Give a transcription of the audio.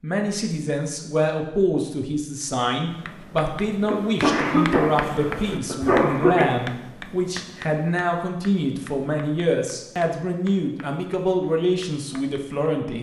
Many citizens were opposed to his design, but did not wish to interrupt the peace with Iran, which had now continued for many years, had renewed amicable relations with the Florentines.